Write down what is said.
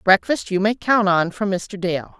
Breakfast you may count on from Mr. Dale.